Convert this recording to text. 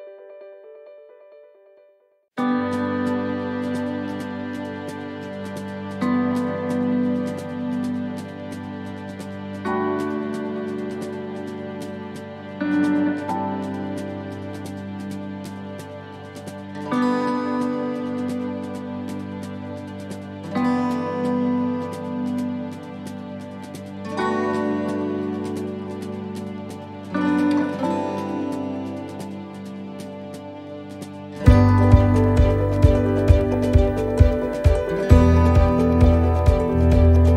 (no speech)